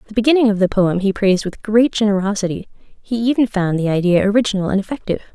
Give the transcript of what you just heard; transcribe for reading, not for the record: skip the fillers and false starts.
At the beginning of the poem, he praised with great generosity. He even found the idea original and effective.